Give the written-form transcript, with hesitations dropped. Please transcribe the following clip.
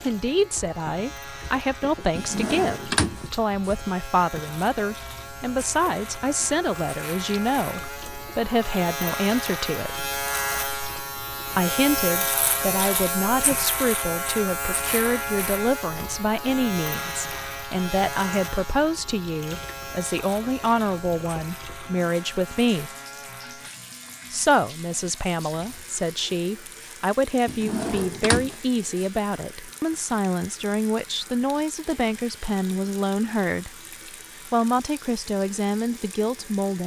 "Indeed," said I have no thanks to give, till I am with my father and mother, and besides, I sent a letter, as you know, but have had no answer to it." I hinted that I would not have scrupled to have procured your deliverance by any means, and that I had proposed to you, as the only honorable one, marriage with me. "So, Mrs. Pamela," said she, "I would have you be very easy about it." In silence, during which the noise of the banker's pen was alone heard, while Monte Cristo examined the gilt molding